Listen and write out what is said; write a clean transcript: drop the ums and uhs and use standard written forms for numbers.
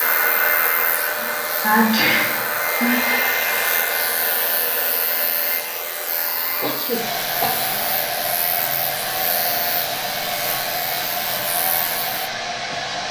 (no speech)